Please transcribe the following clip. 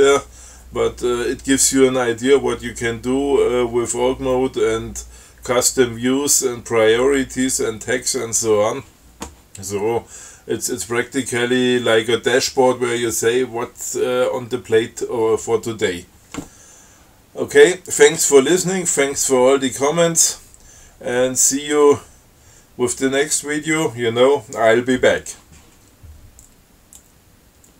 there, but it gives you an idea what you can do with org mode and custom views and priorities and tags and so on. So it's practically like a dashboard where you say what's on the plate for today. Okay, thanks for listening, thanks for all the comments, and see you with the next video. You know, I'll be back.